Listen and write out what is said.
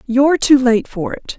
You're too late for it.